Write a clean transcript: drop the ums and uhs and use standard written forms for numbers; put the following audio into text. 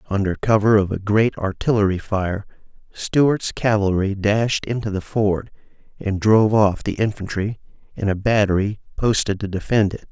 Under cover of a great artillery fire, Stuart's cavalry dashed into the ford and drove off the infantry and a battery posted to defend it.